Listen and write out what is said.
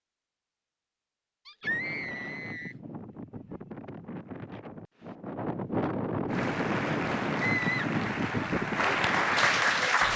(no speech)